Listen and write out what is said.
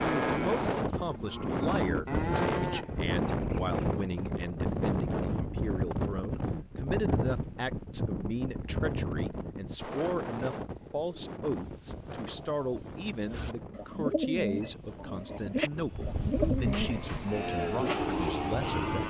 He was the most accomplished flyer of his age, and, while winning and defending the imperial throne, committed enough acts of mean treachery and swore enough false oaths to startle even the courtiers of Constantinople. Thin sheets of molten rock produce less effect